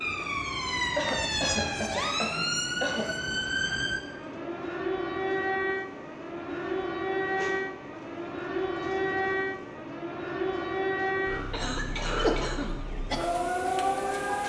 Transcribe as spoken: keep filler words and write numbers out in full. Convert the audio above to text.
(no speech)